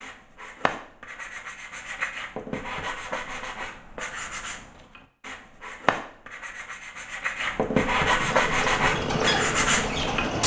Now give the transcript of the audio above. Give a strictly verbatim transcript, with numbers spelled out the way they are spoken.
(no speech)